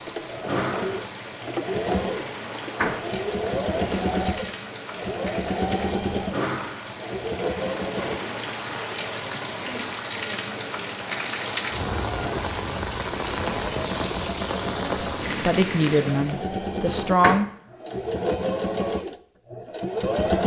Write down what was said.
That if needed, man. The strong